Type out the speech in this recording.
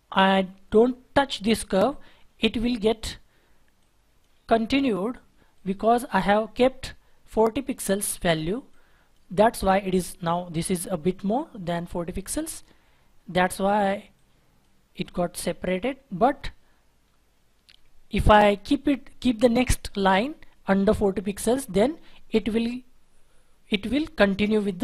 I don't touch this curve, it will get continued because I have kept 40 pixels value. That's why it is now, this is a bit more than 40 pixels. That's why it got separated. But if I keep the next line under 40 pixels, then it will continue with the